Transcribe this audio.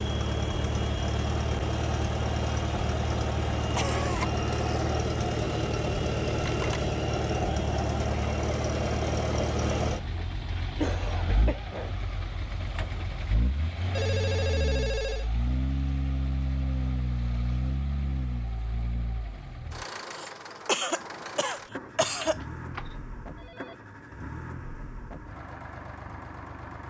(no speech)